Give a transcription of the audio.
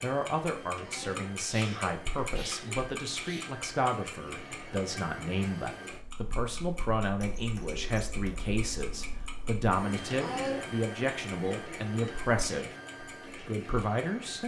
There are other arts serving the same high purpose, but the discreet lexicographer does not name them. The personal pronoun in English has 3 cases: the dominative, the objectionable, and the oppressive. Good providers?